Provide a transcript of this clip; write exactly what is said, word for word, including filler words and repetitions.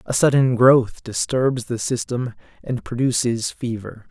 A sudden growth disturbs the system and produces fever.